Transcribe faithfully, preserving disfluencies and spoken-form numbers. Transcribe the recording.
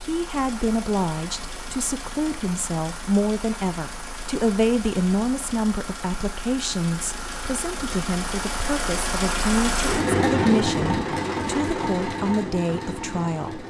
He had been obliged to seclude himself more than ever, to evade the enormous number of applications presented to him for the purpose of obtaining tickets of admission to the court on the day of trial.